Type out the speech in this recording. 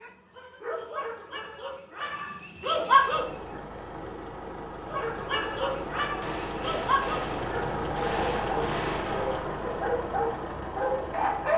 (no speech)